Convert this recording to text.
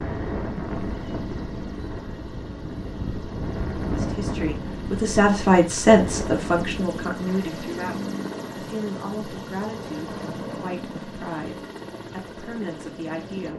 History with a satisfied sense of functional continuity throughout, feeling all of the gratitude and quite of pride at the permanence of the idea